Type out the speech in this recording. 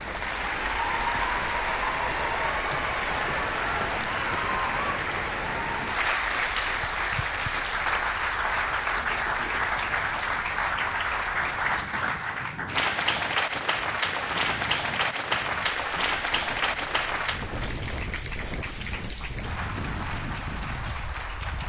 (no speech)